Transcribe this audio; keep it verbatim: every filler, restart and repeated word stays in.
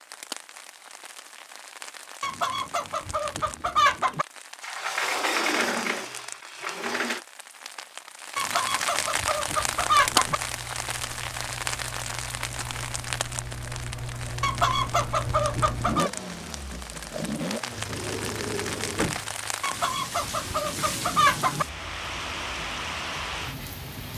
(no speech)